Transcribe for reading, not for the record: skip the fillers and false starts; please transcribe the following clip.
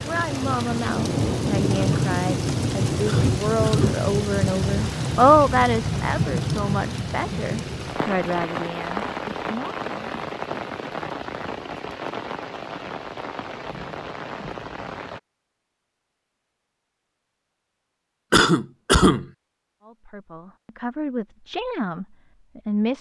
Run, Mama Mouse, Eggman cried as Goofy whirled over and over. Oh, that is ever so much better, cried Raggedy Ann. All purple, covered with jam, and Miss